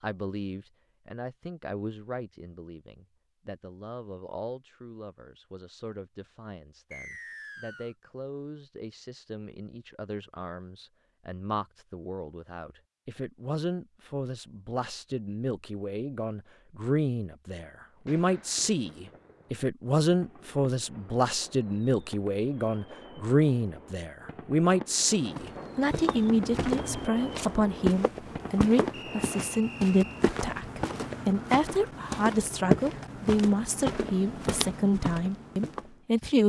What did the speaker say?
I believed, and I think I was right in believing, that the love of all true lovers was a sort of defiance then, that they closed a system in each other's arms and mocked the world without. If it wasn't for this blasted Milky Way gone green up there, we might see. If it wasn't for this blasted Milky Way gone green up there, we might see. Natty immediately sprang upon him and Rick assisted in the attack. And after a hard struggle, they mastered him the second time and flew